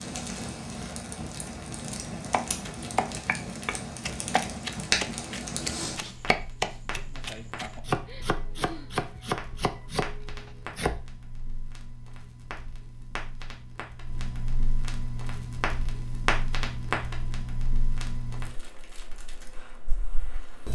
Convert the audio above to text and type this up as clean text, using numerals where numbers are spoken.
(no speech)